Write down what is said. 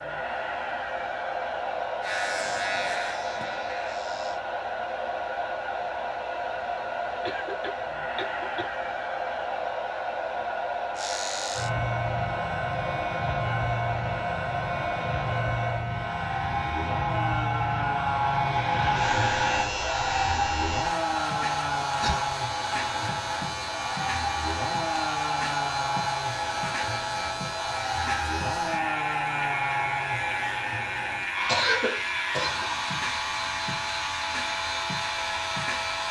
(no speech)